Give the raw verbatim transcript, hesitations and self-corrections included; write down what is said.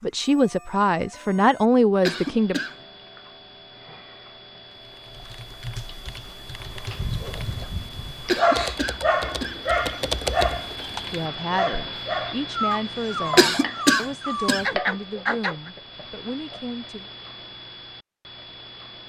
But she was surprised, for not only was the kingdom to have had her, each man for his own. There was the door at the end of the room, but when he came to